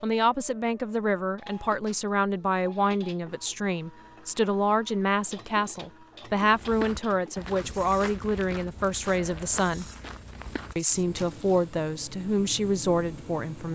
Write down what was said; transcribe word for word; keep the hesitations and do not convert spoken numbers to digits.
On the opposite bank of the river, and partly surrounded by a winding of its stream, stood a large and massive castle, the half-ruined turrets of which were already glittering in the first rays of the sun. Seemed to afford those to whom she resorted for information.